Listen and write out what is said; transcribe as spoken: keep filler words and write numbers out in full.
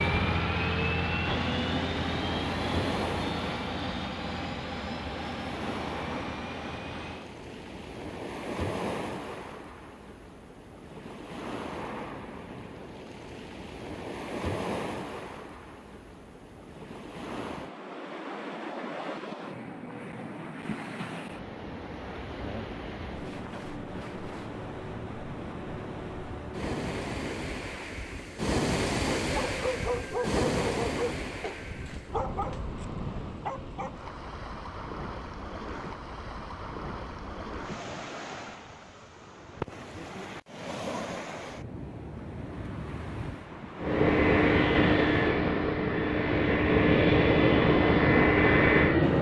(no speech)